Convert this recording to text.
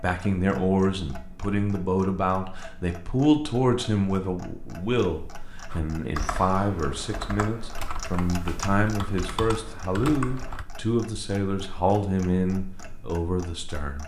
backing their oars and putting the boat about. They pulled towards him with a will, and in 5 or 6 minutes from the time of his first halloo, 2 of the sailors hauled him in over the stern.